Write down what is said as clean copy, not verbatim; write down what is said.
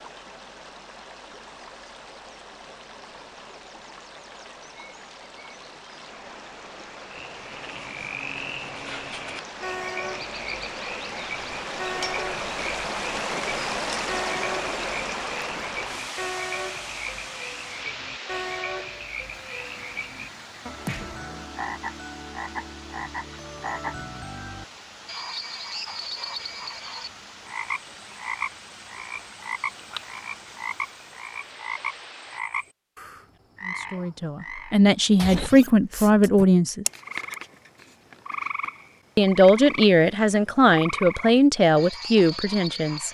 Story to her, and that she had frequent private audiences. The indulgent ear has inclined to a plain tale with few pretensions.